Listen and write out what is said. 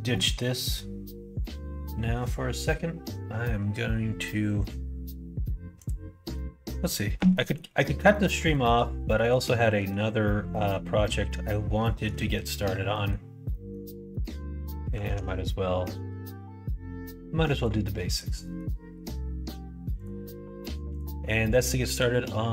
ditch this now for a second. I am going to, let's see, I could cut the stream off, but I also had another project I wanted to get started on, and I might as well do the basics. And that's to get started on